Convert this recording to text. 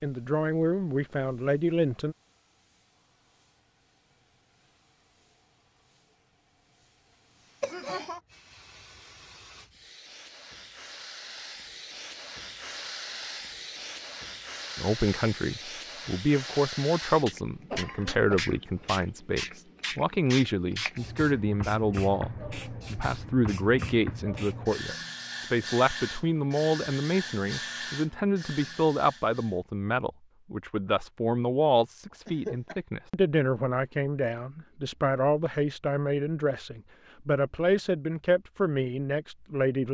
In the drawing room we found Lady Linton, an open country will be of course more troublesome than a comparatively confined space. Walking leisurely, he skirted the embattled wall and passed through the great gates into the courtyard. Space left between the mold and the masonry was intended to be filled up by the molten metal, which would thus form the walls 6 feet in thickness. To dinner when I came down, despite all the haste I made in dressing, but a place had been kept for me next Lady